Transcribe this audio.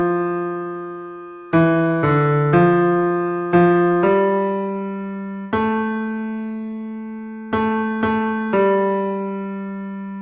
(no speech)